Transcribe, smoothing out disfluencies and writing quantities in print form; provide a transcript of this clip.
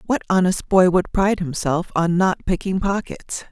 What honest boy would pride himself on not picking pockets?